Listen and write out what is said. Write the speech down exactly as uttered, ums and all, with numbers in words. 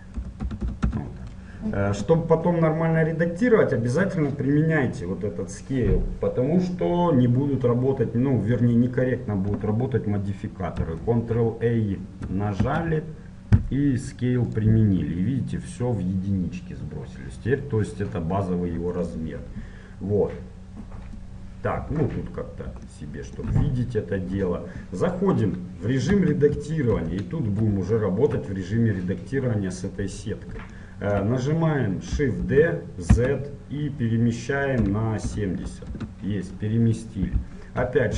Чтобы потом нормально редактировать, обязательно применяйте вот этот scale, потому что не будут работать, ну вернее некорректно будут работать модификаторы. контрол-A нажали и scale применили. И видите, все в единички сбросились. Теперь, то есть это базовый его размер. Вот. Так, ну тут как-то себе, чтобы видеть это дело. Заходим в режим редактирования. И тут будем уже работать в режиме редактирования с этой сеткой. Нажимаем Shift-D, Z и перемещаем на семьдесят. Есть, переместили. Опять